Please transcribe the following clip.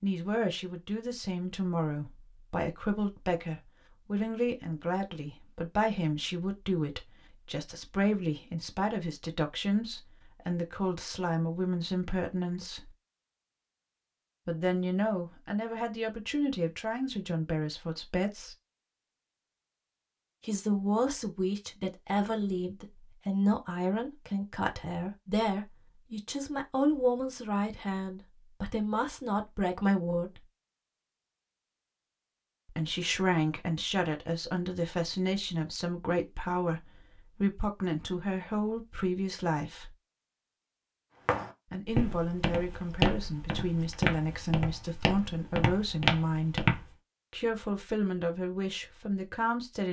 Need were she would do the same tomorrow, by a crippled beggar, willingly and gladly, but by him she would do it, just as bravely, in spite of his deductions, and the cold slime of women's impertinence. But then, you know, I never had the opportunity of trying Sir John Beresford's bets. He's the worst witch that ever lived, and no iron can cut her. There, you choose my old woman's right hand, but I must not break my word. And she shrank and shuddered as under the fascination of some great power, repugnant to her whole previous life. An involuntary comparison between Mr. Lennox and Mr. Thornton arose in her mind. Cheerful fulfillment of her wish from the calm steadiness